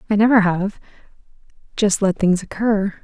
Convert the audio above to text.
I never have. Just let things occur.